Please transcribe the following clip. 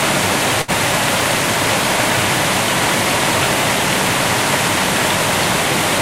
(no speech)